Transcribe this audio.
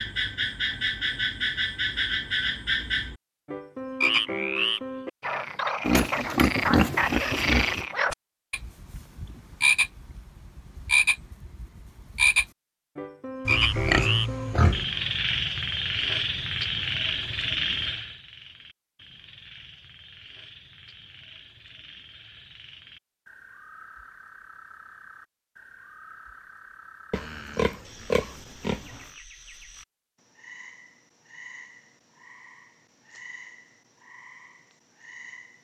(no speech)